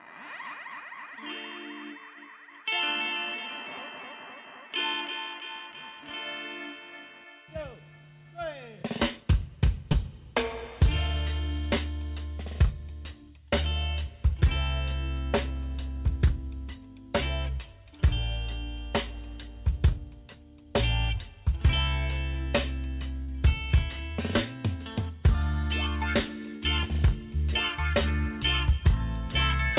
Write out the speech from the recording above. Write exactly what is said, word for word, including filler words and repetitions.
(no speech)